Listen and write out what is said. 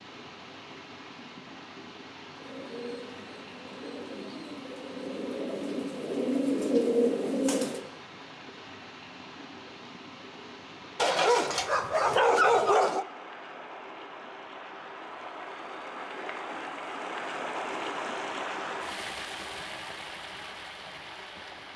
(no speech)